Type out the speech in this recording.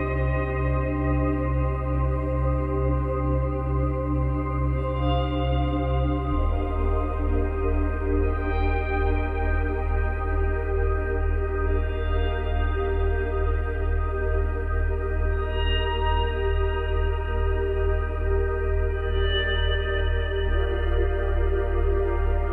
(no speech)